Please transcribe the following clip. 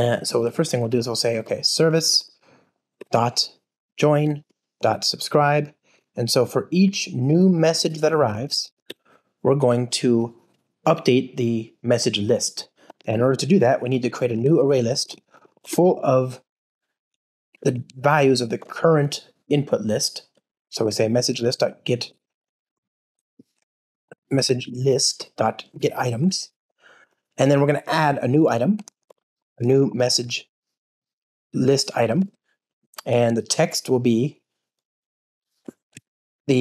So the first thing we'll do is we'll say, okay, service.join.subscribe. And so for each new message that arrives, we're going to update the message list. And in order to do that, we need to create a new array list full of the values of the current input list. So we say message list.get items. And then we're going to add a new item, a new message list item. And the text will be